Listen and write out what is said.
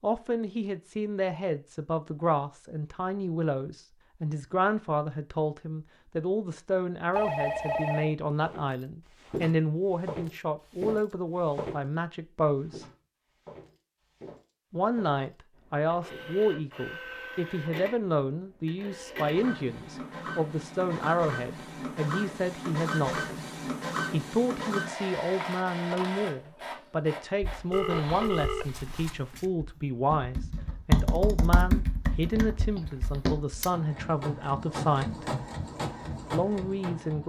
Often he had seen their heads above the grass and tiny willows, and his grandfather had told him that all the stone arrowheads had been made on that island, and in war had been shot all over the world by magic bows. One night I asked War Eagle if he had ever known the use by Indians of the stone arrowhead, and he said he had not. He thought he would see Old Man no more, but it takes more than one lesson to teach a fool to be wise, and Old Man hid in the timbers until the sun had travelled out of sight. Long reeds and